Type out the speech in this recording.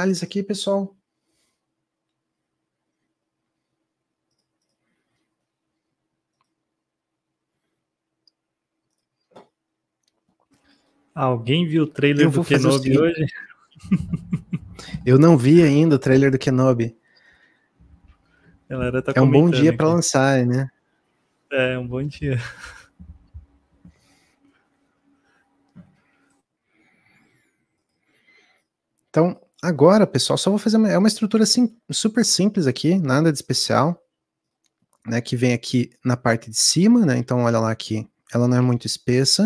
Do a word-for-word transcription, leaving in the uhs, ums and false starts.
análise aqui, pessoal. Alguém viu o trailer do Kenobi hoje? Eu não vi ainda o trailer do Kenobi. Tá é um bom dia para lançar, né? É, um bom dia. Então, agora, pessoal, só vou fazer uma, é uma estrutura sim, super simples aqui, nada de especial, né? Que vem aqui na parte de cima, né? Então, olha lá aqui, ela não é muito espessa.